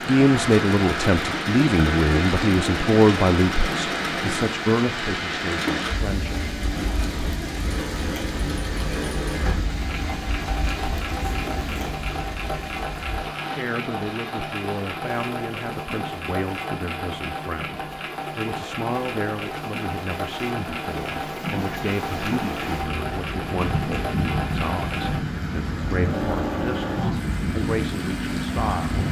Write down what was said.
Eames made a little attempt at leaving the room, but he was implored by Lupus, with such earnest protestations of friendship. That they lived with the royal family and had the Prince of Wales for their bosom friend. There was a smile there which Lily had never seen before, and which gave the beauty to her which was wonderful in his eyes. With great heart of distance, and Gracie reached the style,